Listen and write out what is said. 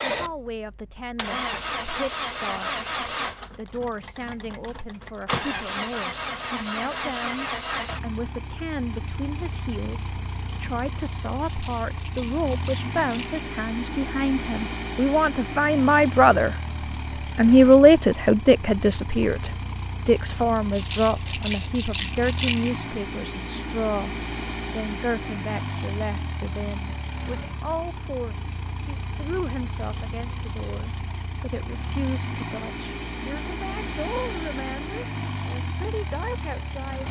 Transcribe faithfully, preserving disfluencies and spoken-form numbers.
The hallway of the tenement pitch dark, the door standing open for a feeble more. He knelt down, and with the can between his heels, tried to saw apart the rope which bound his hands behind him. "We want to find my brother." And he related how Dick had disappeared. Dick's form was dropped on a heap of dirty newspapers and straw. Then Gurk and Baxter left within. With all force, he threw himself against the door, but it refused to budge. "There's a back door, remember? It's pretty dark outside."